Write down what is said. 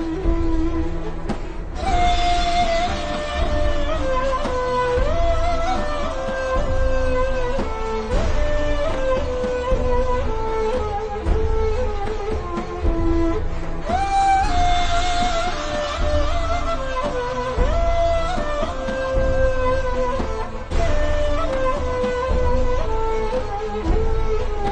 (no speech)